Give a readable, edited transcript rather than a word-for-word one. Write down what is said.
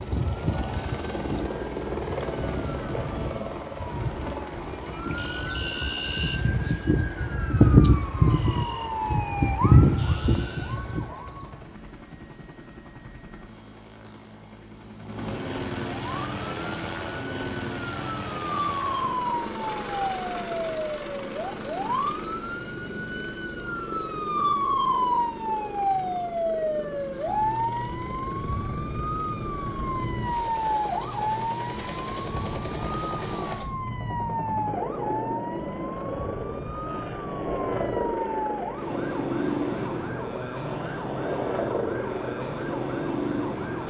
(no speech)